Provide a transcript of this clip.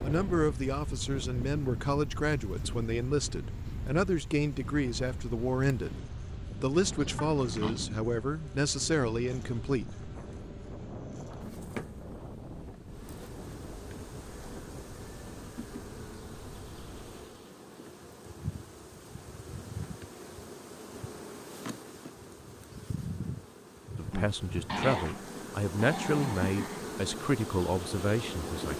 A number of the officers and men were college graduates when they enlisted, and others gained degrees after the war ended. The list which follows is, however, necessarily incomplete. Passengers travel, I have naturally made as critical observations as I